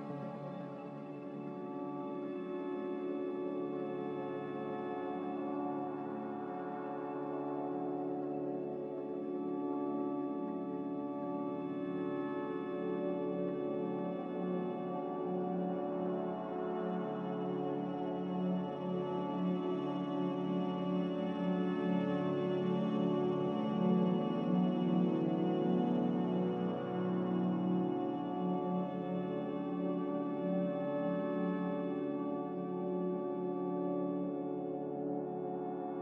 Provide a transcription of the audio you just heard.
(no speech)